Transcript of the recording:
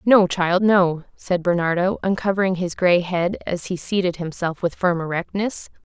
"No, child, no," said Bernardo, uncovering his gray head as he seated himself with firm erectness.